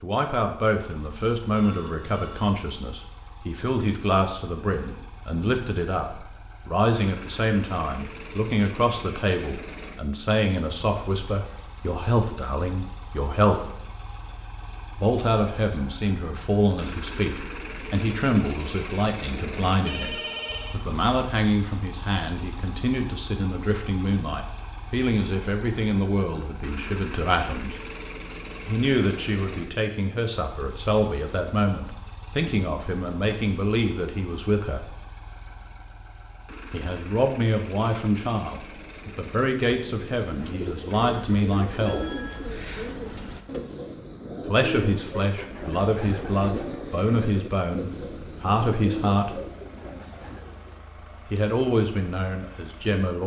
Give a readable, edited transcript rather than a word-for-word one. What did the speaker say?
To wipe out both in the first moment of recovered consciousness, he filled his glass to the brim and lifted it up, rising at the same time, looking across the table and saying in a soft whisper, "Your health, darling, your health." A bolt out of heaven seemed to have fallen at his feet, and he trembled as if lightning had blinded him. With the mallet hanging from his hand, he continued to sit in the drifting moonlight, feeling as if everything in the world had been shivered to atoms. He knew that she would be taking her supper at Sulby at that moment, thinking of him and making believe that he was with her. He has robbed me of wife and child. At the very gates of heaven he has lied to me like hell. Flesh of his flesh, blood of his blood, bone of his bone, heart of his heart. He had always been known as Jem y Lord.